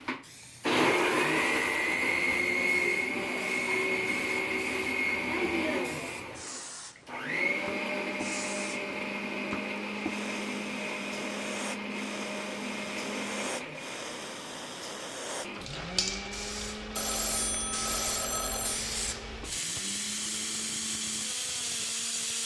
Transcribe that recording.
(no speech)